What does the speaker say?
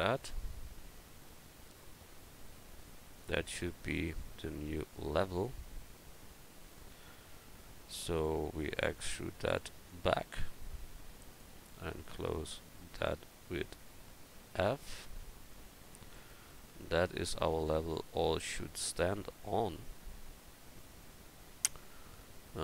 that. That should be the new level. So we extrude that back and close that with F. That is our level. All should stand on.